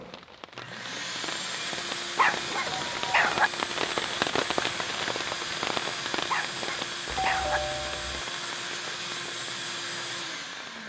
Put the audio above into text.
(no speech)